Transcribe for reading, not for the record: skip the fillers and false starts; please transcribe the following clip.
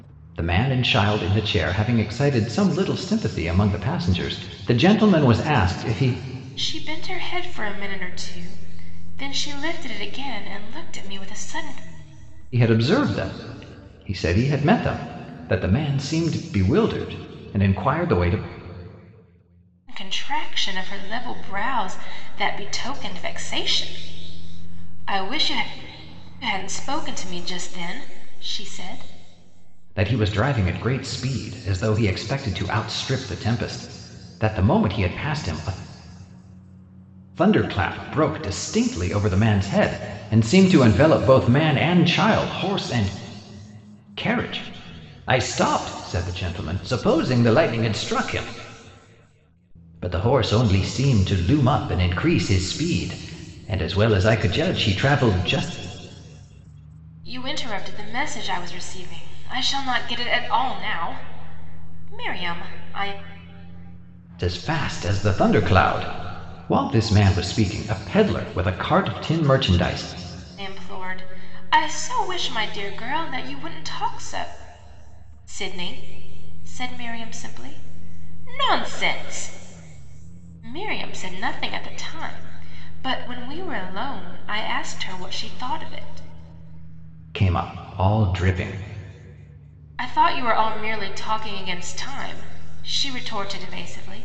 The man and child in the chair having excited some little sympathy among the passengers, the gentleman was asked if he... She bent her head for a minute or two, then she lifted it again and looked at me with a sudden... He had observed them. He said he had met them, that the man seemed bewildered, and inquired the way to... A contraction of her level brows that betokened vexation. I wish you hadn't spoken to me just then, she said. That he was driving at great speed, as though he expected to outstrip the tempest. That the moment he had passed him, a thunderclap broke distinctly over the man's head, and seemed to envelop both man and child, horse and carriage. I stopped, said the gentleman, supposing the lightning had struck him. But the horse only seemed to loom up and increase his speed, and as well as I could judge, he traveled just... You interrupted the message I was receiving. I shall not get it at all now. Miriam, as fast as the thundercloud. While this man was speaking, a peddler with a cart of tin merchandise... I implored, I so wish, my dear girl, that you wouldn't talk so. Sidney, said Miriam simply. Nonsense! Miriam said nothing at the time, but when we were alone, I asked her what she thought of it. Came up, all dripping. I thought you were all merely talking against time, she retorted evasively.